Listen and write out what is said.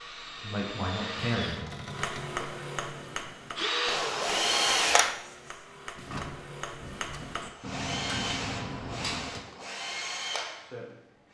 Like, why not carry?